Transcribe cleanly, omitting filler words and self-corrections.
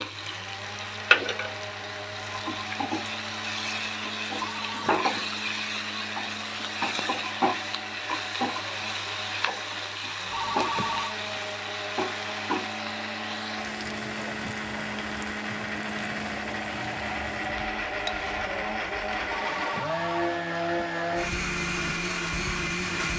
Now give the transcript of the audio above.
(no speech)